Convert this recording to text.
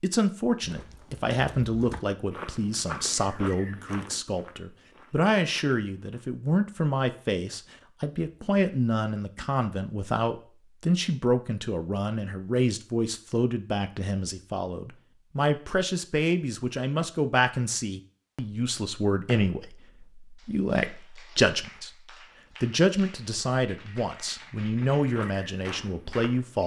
It's unfortunate if I happen to look like what pleased some soppy old Greek sculptor, but I assure you that if it weren't for my face, I'd be a quiet nun in the convent without... Then she broke into a run, and her raised voice floated back to him as he followed. My precious babies, which I must go back and see. Useless word anyway. You lack judgment. The judgment to decide at once when you know your imagination will play you false.